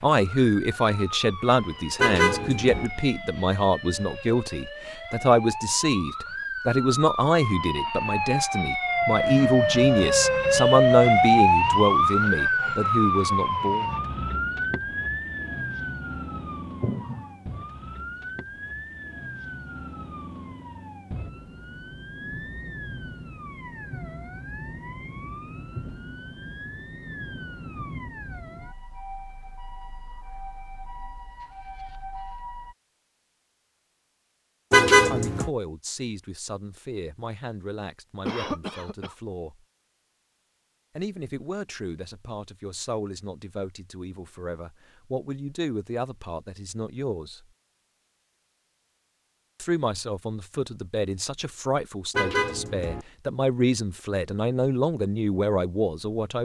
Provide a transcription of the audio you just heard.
I who, if I had shed blood with these hands, could yet repeat that my heart was not guilty, that I was deceived, that it was not I who did it, but my destiny, my evil genius, some unknown being who dwelt within me, but who was not born. I recoiled, seized with sudden fear. My hand relaxed, my weapon fell to the floor. And even if it were true that a part of your soul is not devoted to evil forever, what will you do with the other part that is not yours? I threw myself on the foot of the bed in such a frightful state of despair that my reason fled, and I no longer knew where I was or what I